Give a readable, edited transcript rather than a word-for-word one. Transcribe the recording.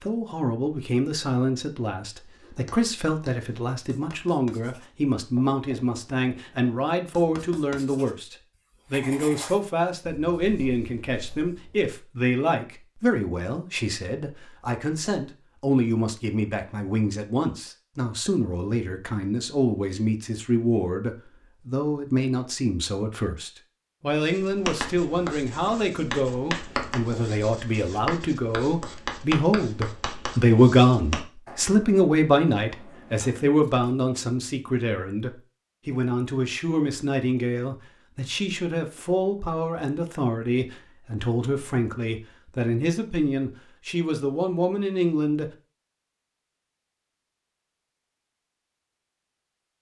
So horrible became the silence at last that Chris felt that if it lasted much longer, he must mount his Mustang and ride forward to learn the worst. They can go so fast that no Indian can catch them if they like. Very well, she said. I consent, only you must give me back my wings at once. Now sooner or later kindness always meets its reward, though it may not seem so at first. While England was still wondering how they could go, and whether they ought to be allowed to go, behold, they were gone, slipping away by night, as if they were bound on some secret errand. He went on to assure Miss Nightingale that she should have full power and authority, and told her frankly that in his opinion she was the one woman in England